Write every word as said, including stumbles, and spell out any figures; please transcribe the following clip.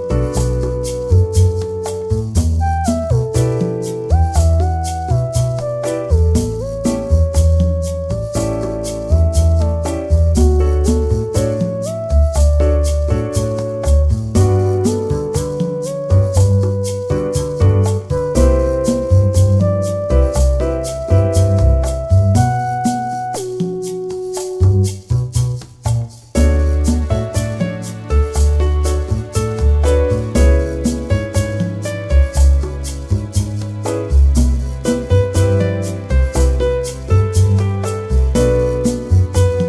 (no speech)